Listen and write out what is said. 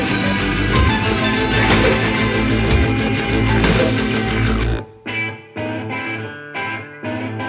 (no speech)